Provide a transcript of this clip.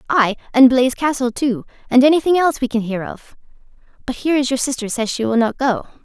Aye, and Blaze Castle too, and anything else we can hear of. But here is your sister says she will not go.